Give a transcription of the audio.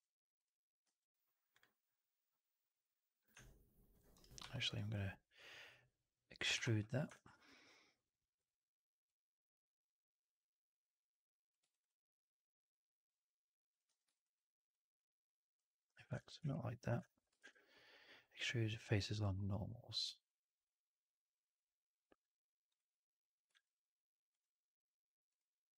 Actually, I'm going to extrude that. In fact, not like that. Extrude faces along normals.